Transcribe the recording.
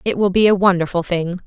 It will be a wonderful thing.